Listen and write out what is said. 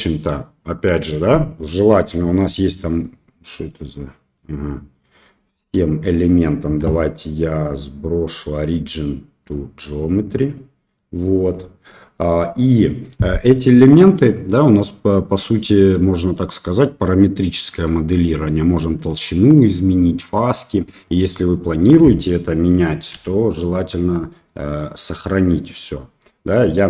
общем-то, опять же, да, желательно, у нас есть там, что это за... Тем элементом давайте я сброшу origin to geometry. Вот. И эти элементы, да, у нас по сути, можно так сказать, параметрическое моделирование. Можем толщину изменить, фаски. И если вы планируете это менять, то желательно сохранить все. Да, я